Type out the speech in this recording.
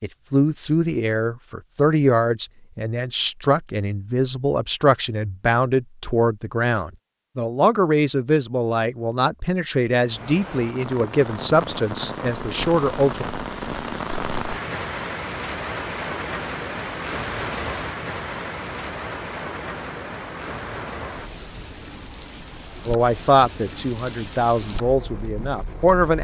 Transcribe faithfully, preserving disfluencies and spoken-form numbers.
It flew through the air for thirty yards and then struck an invisible obstruction and bounded toward the ground. The longer rays of visible light will not penetrate as deeply into a given substance as the shorter ultraviolet. Well, I thought that two hundred thousand volts would be enough. Quarter of an